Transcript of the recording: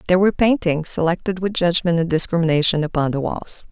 There were paintings selected with judgment and discrimination upon the walls.